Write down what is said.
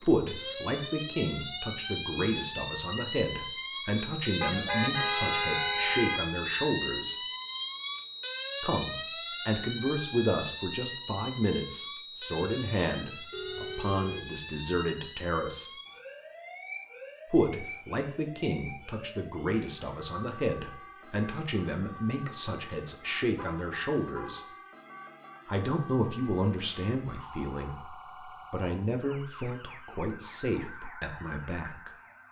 would, like the king, touch the greatest of us on the head, and touching them make such heads shake on their shoulders. Come and converse with us for just 5 minutes, sword in hand, upon this deserted terrace. Would, like the king, touch the greatest of us on the head, and touching them make such heads shake on their shoulders. I don't know if you will understand my feeling, but I never felt quite safe at my back.